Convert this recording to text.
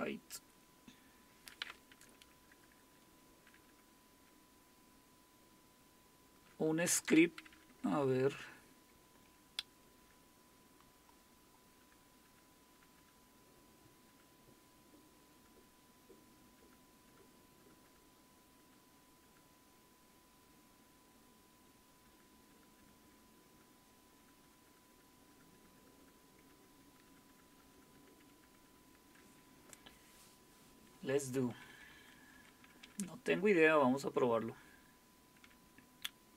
height. Un script, a ver. Let's do. No tengo idea, vamos a probarlo.